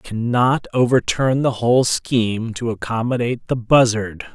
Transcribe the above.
cannot overturn the whole scheme to accommodate the buzzard.